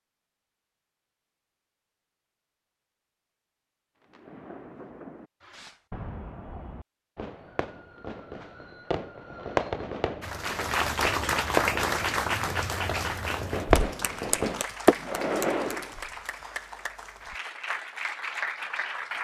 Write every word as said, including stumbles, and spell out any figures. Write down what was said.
(no speech)